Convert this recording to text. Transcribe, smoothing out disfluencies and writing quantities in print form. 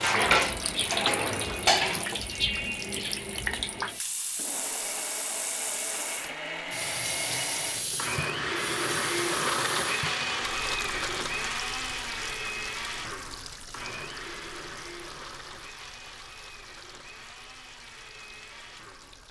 (no speech)